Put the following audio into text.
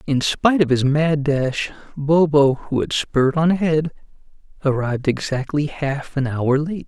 In spite of his mad dash, Bobo, who had spurred on ahead, arrived exactly half an hour late.